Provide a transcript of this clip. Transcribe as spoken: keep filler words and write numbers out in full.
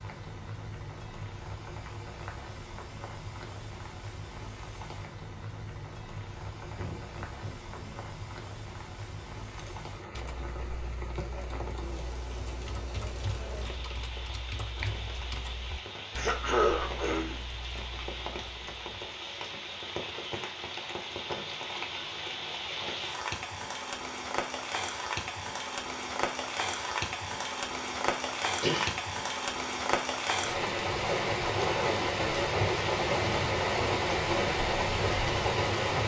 (no speech)